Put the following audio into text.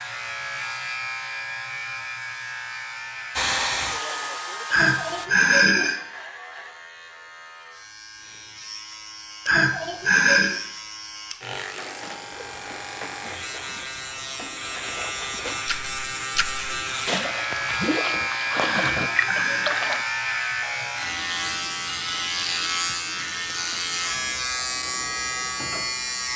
(no speech)